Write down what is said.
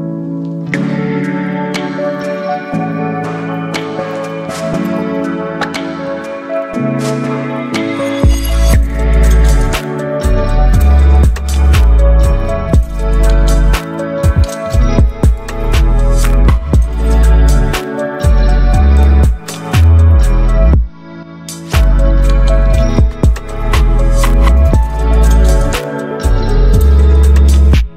(no speech)